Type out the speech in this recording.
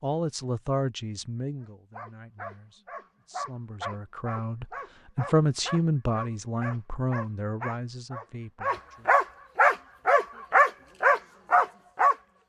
All its lethargies mingle their nightmares, its slumbers are a crowd, and from its human bodies lying prone there arises a vapor of dread.